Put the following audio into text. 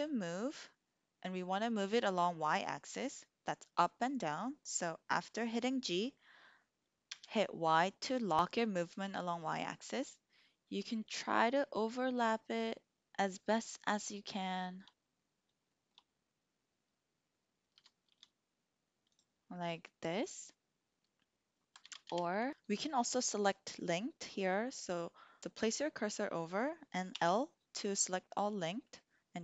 move, and we want to move it along y-axis. That's up and down. So after hitting G, hit Y to lock your movement along y-axis. You can try to overlap it as best as you can. Like this. Or we can also select linked here. So place your cursor over and L to select all linked.